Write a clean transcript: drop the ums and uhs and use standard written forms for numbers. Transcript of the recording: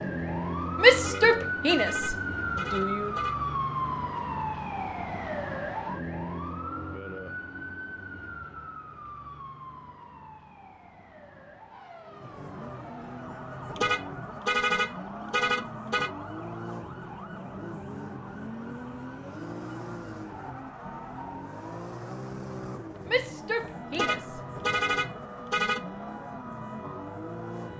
Mr. Penis, do you? Mr. Penis.